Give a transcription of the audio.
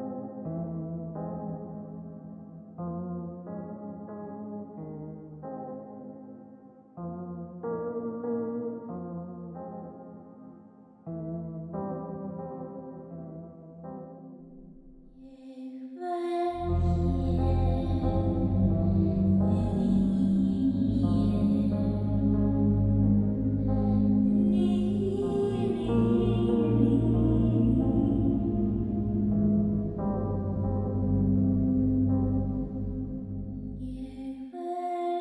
(no speech)